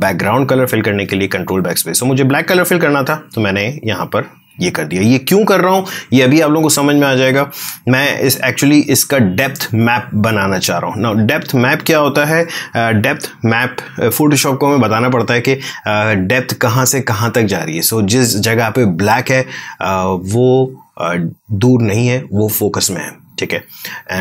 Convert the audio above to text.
Background colour fill करने के लिए कंट्रोल बैकस्पेस। तो मुझे ब्लैक कलर फिल करना था तो मैंने यहाँ पर ये कर दिया। ये क्यों कर रहा हूँ ये अभी आप लोगों को समझ में आ जाएगा। मैं एक्चुअली इसका डेप्थ मैप बनाना चाह रहा हूँ। नाउ डेप्थ मैप क्या होता है? डेप्थ मैप फोटोशॉप को हमें बताना पड़ता है कि डेप्थ कहाँ से कहाँ तक जा रही है। सो जिस जगह पे ब्लैक है वो दूर नहीं है, वो फोकस में है, ठीक है।